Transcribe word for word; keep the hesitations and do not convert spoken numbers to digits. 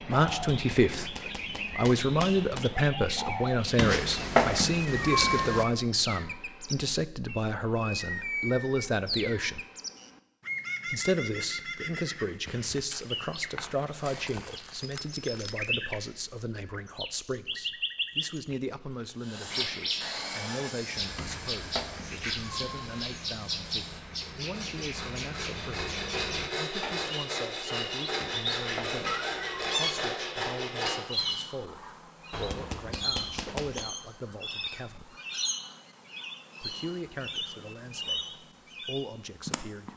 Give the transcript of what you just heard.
March twenty-fifth. I was reminded of the pampas of Buenos Aires by seeing the disk of the rising sun intersected by a horizon level as that of the ocean. Instead of this, the Incas Bridge consists of a crust of stratified shingle cemented together by the deposits of the neighbouring hot springs. This was near the uppermost limit of bushes, and an elevation, I suppose, was between seven and eight thousand feet. In one of the years of a natural privilege, one could give to oneself some deep and narrow ravine, across which a bold mass of rock is fallen, or a great arch hollowed out like the vault of a cavern. Peculiar characters of the landscape, all objects appearing to